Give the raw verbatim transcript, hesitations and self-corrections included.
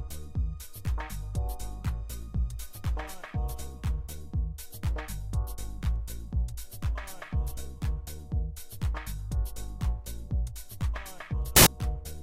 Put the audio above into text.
(no speech)